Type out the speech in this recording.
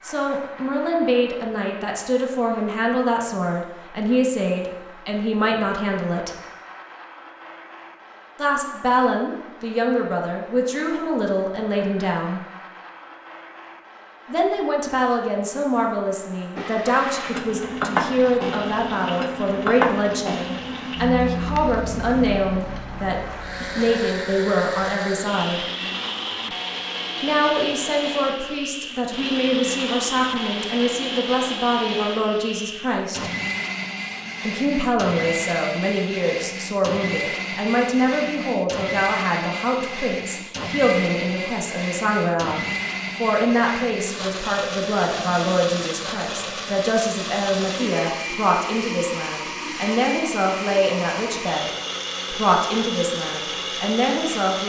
So Merlin bade a knight that stood afore him handle that sword, and he essayed, and he might not handle it. Last Balin, the younger brother, withdrew him a little and laid him down. Then they went to battle again so marvelously that doubt it was to hear of that battle for the great bloodshedding, and their hauberks unnailed, that naked they were on every side. Now will ye send for a priest, that we may receive our sacrament and receive the blessed body of our Lord Jesus Christ. And King Pellam was so many years sore wounded, and might never behold till Galahad the Haut Prince healed him in the quest of the Sangreal. For in that place was part of the blood of our Lord Jesus Christ, that Joseph of Arimathea brought into this land, and there himself lay in that rich bed, brought into this land, and there himself